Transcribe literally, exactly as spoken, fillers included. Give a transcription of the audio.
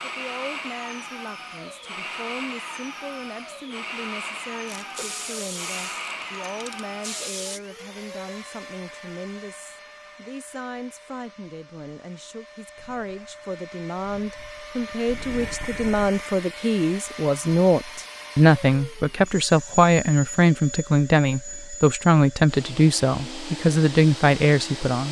But the old man's reluctance to perform this simple and absolutely necessary act of surrender, the old man's air of having done something tremendous, these signs frightened Edwin and shook his courage, for the demand, compared to which the demand for the keys was naught. Nothing, but kept herself quiet and refrained from tickling Demi, though strongly tempted to do so, because of the dignified airs he put on.